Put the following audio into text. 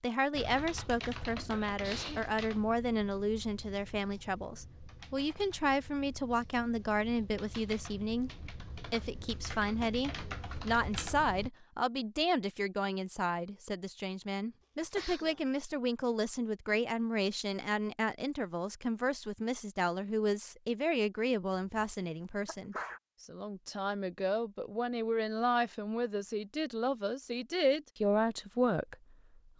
They hardly ever spoke of personal matters or uttered more than an allusion to their family troubles. Will you contrive for me to walk out in the garden a bit with you this evening? If it keeps fine, Hetty? Not inside. I'll be damned if you're going inside, said the strange man. Mr. Pickwick and Mr. Winkle listened with great admiration and at intervals conversed with Mrs. Dowler, who was a very agreeable and fascinating person. It's a long time ago, but when he were in life and with us, he did love us, he did. You're out of work.